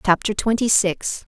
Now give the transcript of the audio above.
Chapter 26.